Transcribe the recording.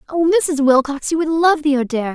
Oh, Mrs. Wilcox, you would love the hors d'oeuvre.